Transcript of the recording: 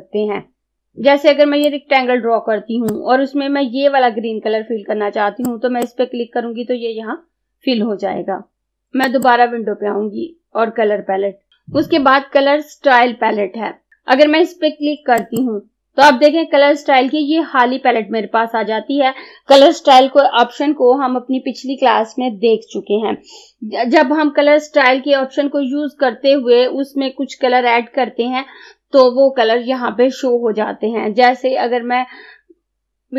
सकते हैं। जैसे अगर मैं ये रेक्टेंगल ड्रॉ करती हूँ और उसमें मैं ये वाला ग्रीन कलर फिल करना चाहती हूँ तो मैं इस पर क्लिक करूंगी तो ये यहाँ फिल हो जाएगा। मैं दोबारा विंडो पे आऊंगी और कलर पैलेट, उसके बाद कलर स्टाइल पैलेट है। अगर मैं इस पे क्लिक करती हूँ तो आप देखें कलर स्टाइल की ये हाली पैलेट मेरे पास आ जाती है। कलर स्टाइल को ऑप्शन को हम अपनी पिछली क्लास में देख चुके हैं। जब हम कलर स्टाइल के ऑप्शन को यूज करते हुए उसमें कुछ कलर ऐड करते हैं तो वो कलर यहाँ पे शो हो जाते हैं। जैसे अगर मैं